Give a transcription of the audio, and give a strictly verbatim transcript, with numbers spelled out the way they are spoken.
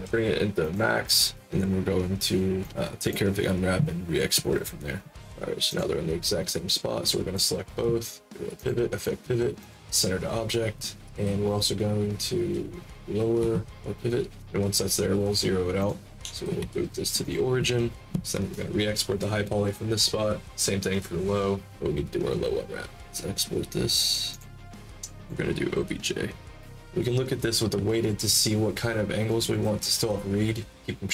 bring it into max, and then we're going to uh, take care of the unwrap and re-export it from there. All right, so now they're in the exact same spot, so we're going to select both, do a pivot, effect pivot, center to object, and we're also going to lower our pivot, and once that's there, we'll zero it out. So we'll boot this to the origin, so then we're going to re-export the high poly from this spot. Same thing for the low, but we need to do our low unwrap. Let's export this. We're going to do O B J. We can look at this with the weighted to see what kind of angles we want to still have read. Keep them